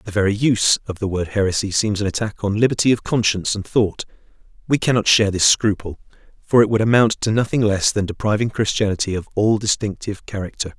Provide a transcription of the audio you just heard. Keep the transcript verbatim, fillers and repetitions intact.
The very use of the word heresy seems an attack on liberty of conscience and thought. We cannot share this scruple, for it would amount to nothing less than depriving Christianity of all distinctive character.